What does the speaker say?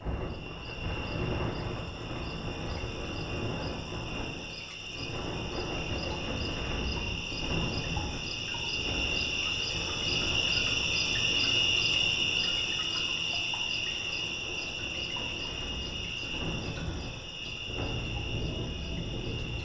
(no speech)